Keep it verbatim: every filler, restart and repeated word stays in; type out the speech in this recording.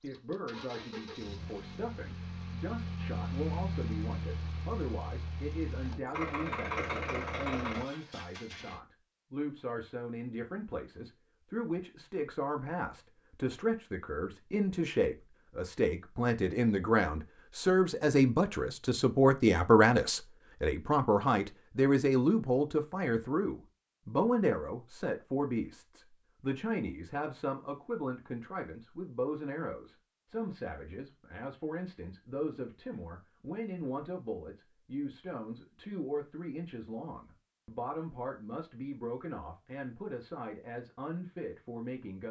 If birds are to be killed for stuffing, dust shot will also be wanted. Otherwise, it is undoubtedly better to take only one size of shot. Loops are sewn in different places through which sticks are passed to stretch the curves into shape. A stake planted in the ground serves as a buttress to support the apparatus. At a proper height, there is a loophole to fire through. Bow and arrow set for beasts. The Chinese have some equivalent contrivance with bows and arrows. Some savages, as for instance those of Timor, when in want of bullets, use stones two or three inches long. The bottom part must be broken off and put aside as unfit for making guns.